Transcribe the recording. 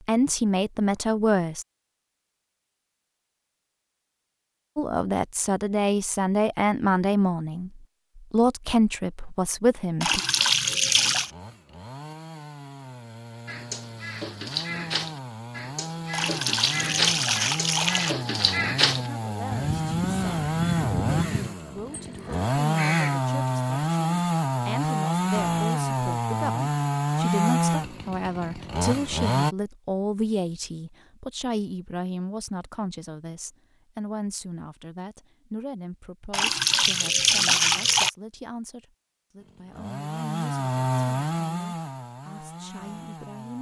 and he made the matter worse. All of that Saturday, Sunday and Monday morning, Lord Cantrip was with him. Till she had lit all the 80, but Shahi Ibrahim was not conscious of this, and when soon after that Nureddin proposed to have some of the lectures lit, he answered, "Lit by only one newspaper." Asked Shahi Ibrahim